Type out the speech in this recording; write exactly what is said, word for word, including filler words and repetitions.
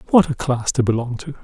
What a class to belong to.